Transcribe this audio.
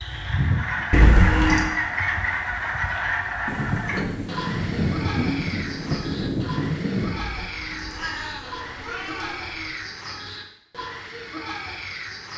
(no speech)